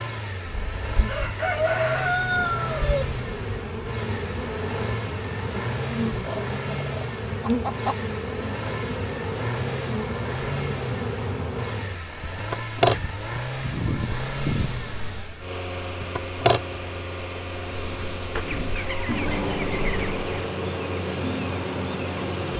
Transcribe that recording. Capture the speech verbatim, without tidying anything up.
(no speech)